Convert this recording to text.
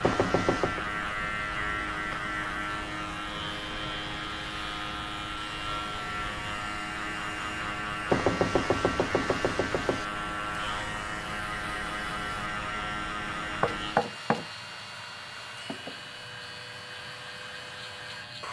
(no speech)